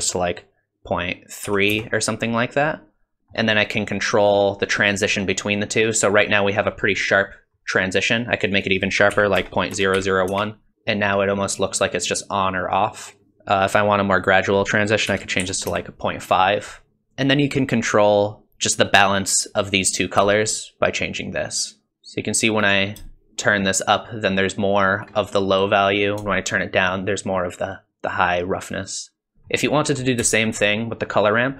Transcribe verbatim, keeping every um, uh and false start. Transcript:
to like zero point three or something like that. And then I can control the transition between the two. So right now we have a pretty sharp transition. I could make it even sharper, like zero point zero zero one. And now it almost looks like it's just on or off. Uh, if I want a more gradual transition, I could change this to like a zero point five. And then you can control just the balance of these two colors by changing this. So you can see when I turn this up, then there's more of the low value. When I turn it down, there's more of the, the high roughness. If you wanted to do the same thing with the color ramp,